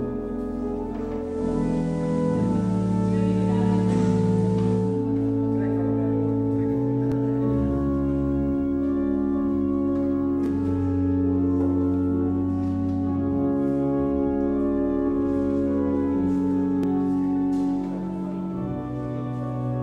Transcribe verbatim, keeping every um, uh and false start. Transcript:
(no speech)